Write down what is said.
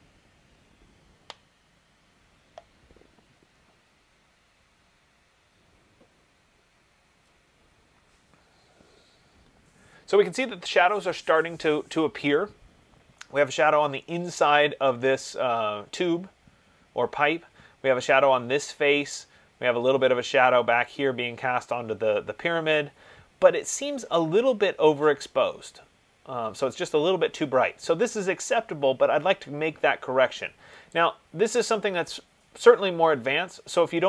So we can see that the shadows are starting to appear. We have a shadow on the inside of this tube or pipe. We have a shadow on this face. We have a little bit of a shadow back here being cast onto the pyramid, but it seems a little bit overexposed. So it's just a little bit too bright. So this is acceptable, but I'd like to make that correction. Now, this is something that's certainly more advanced, so if you don't